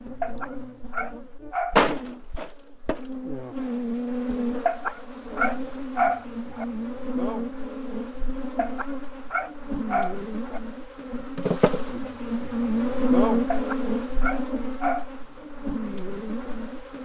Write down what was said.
Go.